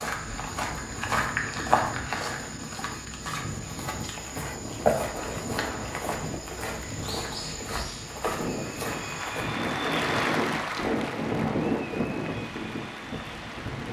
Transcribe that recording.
(no speech)